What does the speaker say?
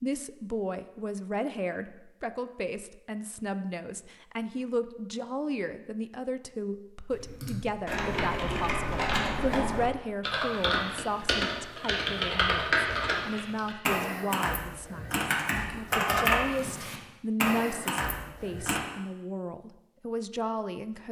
This boy was red-haired, freckled-faced, and snub-nosed, and he looked jollier than the other two put together, if that were possible, for his red hair curled and sauced in tight little knots, and his mouth was wide with smiles. The jolliest, the nicest face in the world. It was jolly and